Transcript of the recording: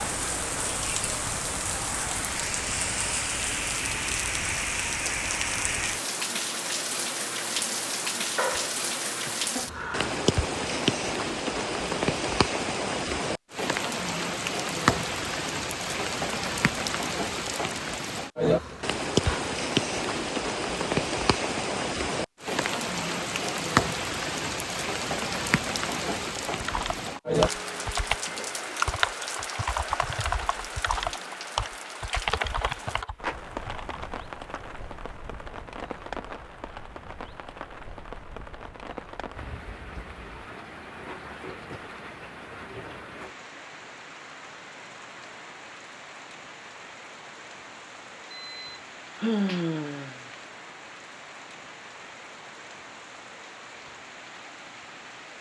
(no speech)